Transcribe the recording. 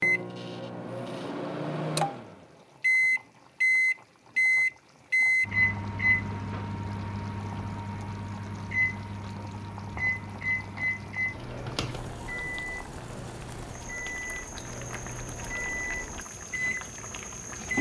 (no speech)